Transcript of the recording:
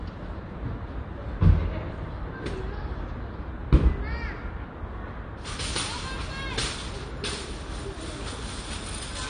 (no speech)